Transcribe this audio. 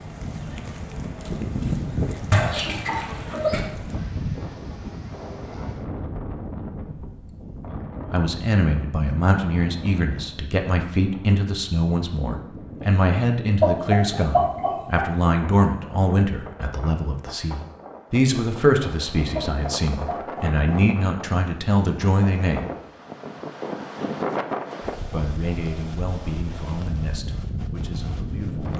I was animated by a mountaineer's eagerness to get my feet into the snow once more, and my head into the clear sky, after lying dormant all winter at the level of the sea. These were the first of the species I had seen, and I need not try to tell the joy they made by radiating well-being from home and nest, which is of a beautiful